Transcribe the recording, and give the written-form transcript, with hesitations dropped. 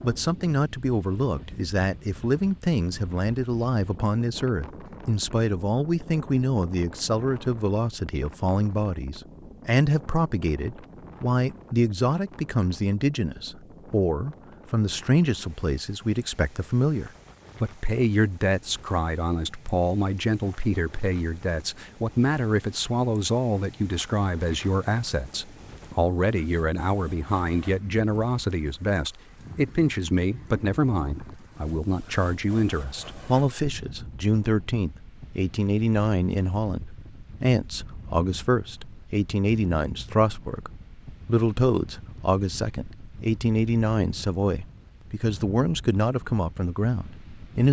But something not to be overlooked is that if living things have landed alive upon this earth, in spite of all we think we know of the accelerative velocity of falling bodies, and have propagated, why, the exotic becomes the indigenous, or, from the strangest of places, we'd expect the familiar. But pay your debts, cried honest Paul, my gentle Peter, pay your debts. What matter if it swallows all that you describe as your assets? Already you're an hour behind, yet generosity is best. It pinches me, but never mind. I will not charge you interest. Fall of fishes, June 13th, 1889, in Holland. Ants, August 1st, 1889, Strasbourg. Little toads, August 2nd, 1889, Savoy. Because the worms could not have come up from the ground.